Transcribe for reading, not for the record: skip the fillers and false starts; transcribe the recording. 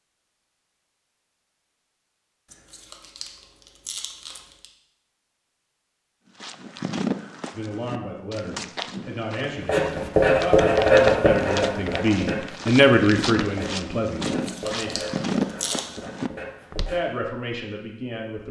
Been alarmed by the letter and not answered it. Better to let things be and never to refer to anything unpleasant. Bad reformation that began with the